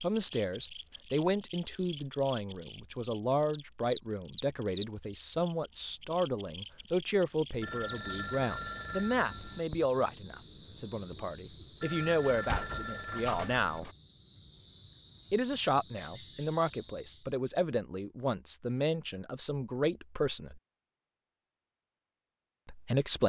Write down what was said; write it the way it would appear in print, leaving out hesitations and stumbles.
From the stairs, they went into the drawing room, which was a large, bright room decorated with a somewhat startling, though cheerful paper of a blue ground. "The map may be all right enough," said one of the party, "if you know whereabouts we are now." It is a shop now in the marketplace, but it was evidently once the mansion of some great personage. And explain.